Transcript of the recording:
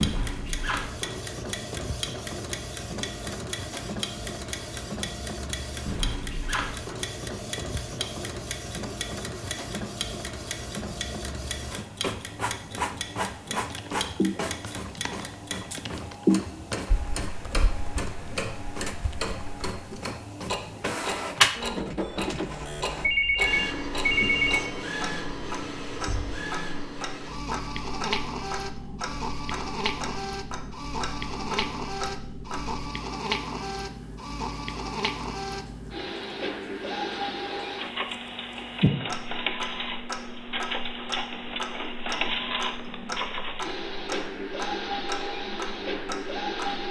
(no speech)